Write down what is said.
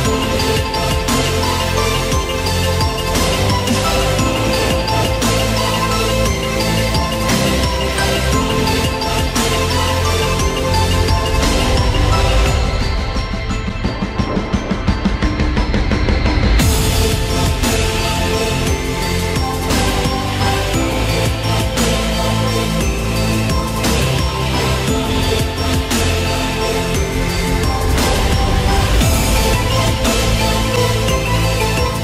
(no speech)